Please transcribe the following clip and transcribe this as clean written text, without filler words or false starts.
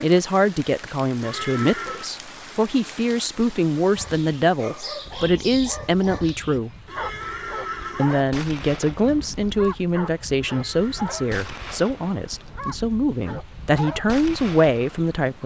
It is hard to get the columnist to admit this, for he fears spoofing worse than the devil, but it is eminently true. And then he gets a glimpse into a human vexation so sincere, so honest, and so moving, that he turns away from the typewriter